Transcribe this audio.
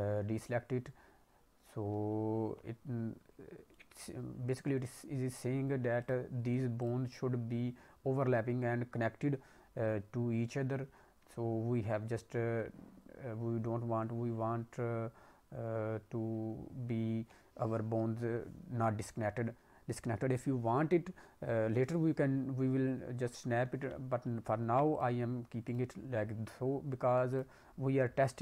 deselect it. So basically it is saying that these bones should be overlapping and connected to each other. So we have just we want to be our bones not disconnected. If you want it later we will just snap it, but for now I am keeping it like so, because we are testing